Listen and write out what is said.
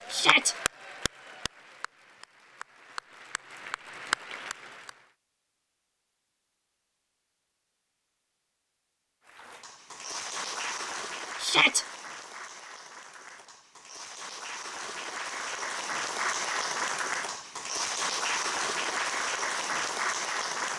Shit! Shit!